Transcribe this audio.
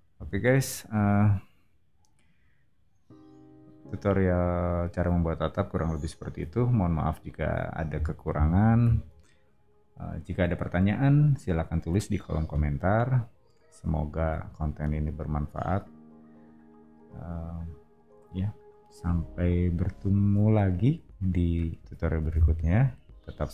Oke guys, tutorial cara membuat atap kurang lebih seperti itu. Mohon maaf jika ada kekurangan. Jika ada pertanyaan silahkan tulis di kolom komentar. Semoga konten ini bermanfaat. Ya, sampai bertemu lagi di tutorial berikutnya. Tetap